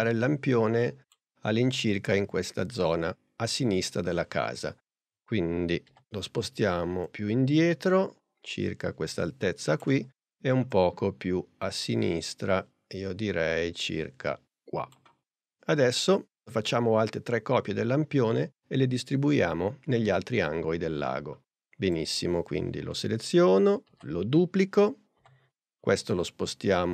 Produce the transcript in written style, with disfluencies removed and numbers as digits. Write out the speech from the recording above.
il lampione all'incirca in questa zona a sinistra della casa, quindi lo spostiamo più indietro, circa a questa altezza qui, e un poco più a sinistra, io direi circa qua. Adesso facciamo altre 3 copie del lampione e le distribuiamo negli altri angoli del lago. Benissimo, quindi lo seleziono, lo duplico, questo lo spostiamo